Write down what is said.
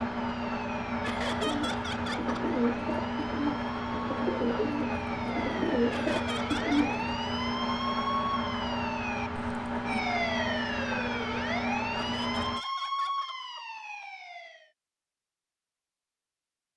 (no speech)